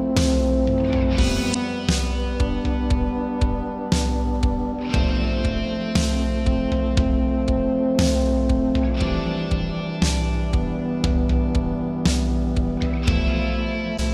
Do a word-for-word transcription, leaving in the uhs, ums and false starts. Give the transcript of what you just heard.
(no speech)